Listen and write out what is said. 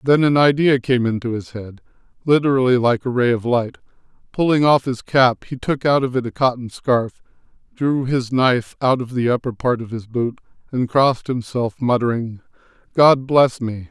Then an idea came into his head, literally like a ray of light. Pulling off his cap, he took out of it a cotton scarf, drew his knife out of the upper part of his boot, and crossed himself, muttering, "God bless me."